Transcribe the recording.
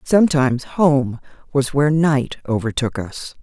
Sometimes home was where night overtook us.